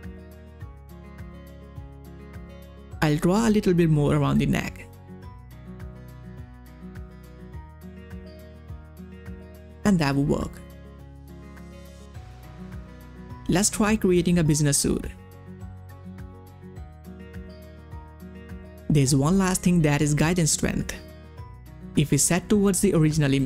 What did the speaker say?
I'll draw a little bit more around the neck. And that will work. Let's try creating a business suit. There's one last thing, that is guidance strength. If we set towards the original image,